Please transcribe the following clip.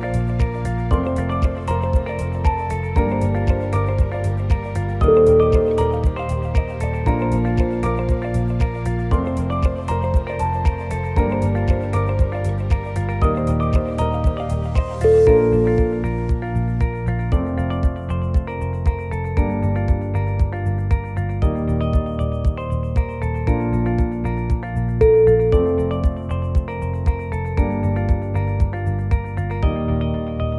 (no speech)